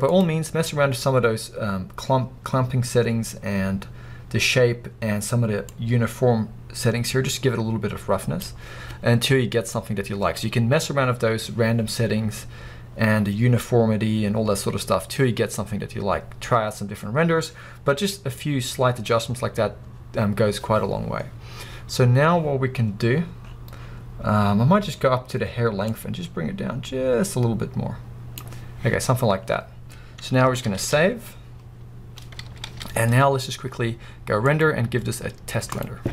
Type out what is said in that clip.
by all means, mess around with some of those clumping settings and the shape and some of the uniform settings here. Just give it a little bit of roughness until you get something that you like. So you can mess around with those random settings and the uniformity and all that sort of stuff till you get something that you like. Try out some different renders, but just a few slight adjustments like that goes quite a long way. So now what we can do, I might just go up to the hair length and just bring it down just a little bit more. Okay, something like that. So now we're just going to save. And now let's just quickly go render and give this a test render.